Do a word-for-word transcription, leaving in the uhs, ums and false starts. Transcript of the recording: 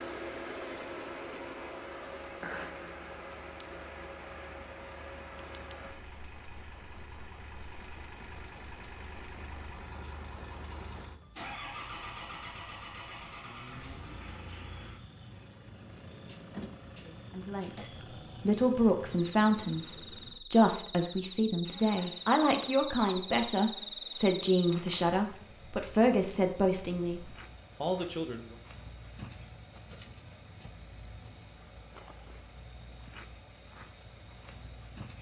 And lakes, little brooks and fountains, just as we see them today. I like your kind better, said Jean with a shudder. But Fergus said boastingly, all the children...